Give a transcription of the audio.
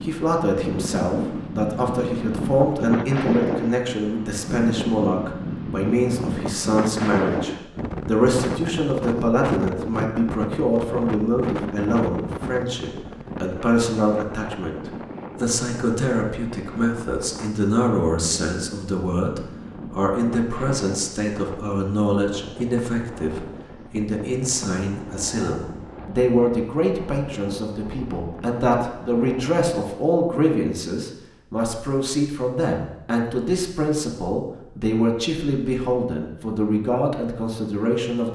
He flattered himself that after he had formed an intimate connection with the Spanish monarch by means of his son's marriage, the restitution of the Palatinate might be procured from the motive alone of friendship and personal attachment. The psychotherapeutic methods in the narrower sense of the word are in the present state of our knowledge ineffective in the insane asylum. They were the great patrons of the people, and that the redress of all grievances must proceed from them, and to this principle they were chiefly beholden for the regard and consideration of